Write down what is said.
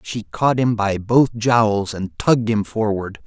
She caught him by both jowls and tugged him forward.